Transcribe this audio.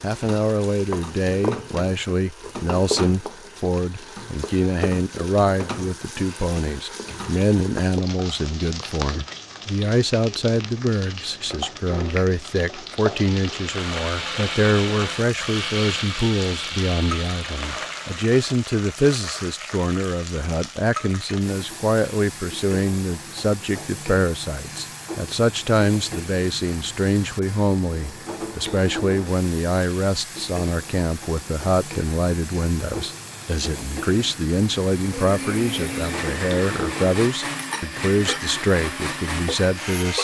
Half an hour later, Day, Lashley, Nelson, Ford, and Kenahan arrived with the 2 ponies, men and animals in good form. The ice outside the bergs has grown very thick, 14 inches or more, but there were freshly frozen pools beyond the island. Adjacent to the physicist corner of the hut, Atkinson is quietly pursuing the subject of parasites. At such times, the bay seems strangely homely, especially when the eye rests on our camp with the hut and lighted windows. Does it increase the insulating properties of the hair or feathers? It clears the strait, it can be said for this